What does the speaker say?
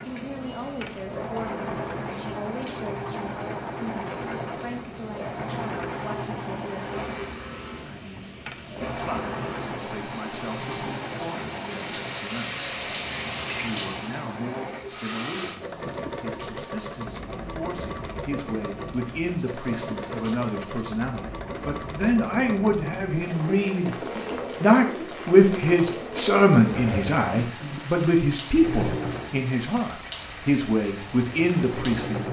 She was nearly always there before me, and she always showed that she was there to see me, a frank delight of a child watching for a dear friend. I tried to place myself between the water and myself tonight. He was now more than a little. His consistency in forcing his way within the precincts of another's personality. But then I would have him read, not with his sermon in his eye, but with his people in his heart, his way within the precincts